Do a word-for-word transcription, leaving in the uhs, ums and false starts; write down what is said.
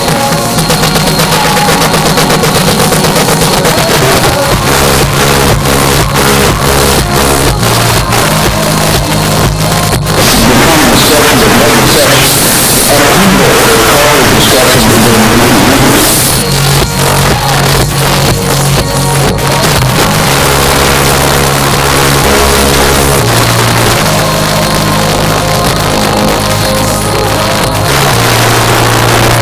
(no speech)